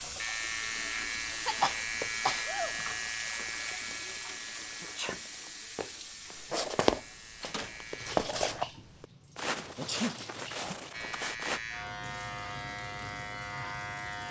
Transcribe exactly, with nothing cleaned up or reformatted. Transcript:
(no speech)